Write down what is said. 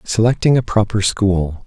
Selecting a proper school.